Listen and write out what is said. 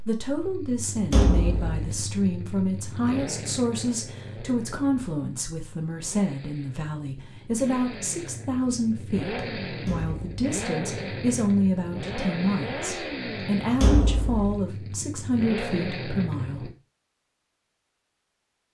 The total descent made by the stream from its highest sources to its confluence with the Merced in the valley is about 6,000 feet, while the distance is only about 10 miles, an average fall of 600 feet per mile.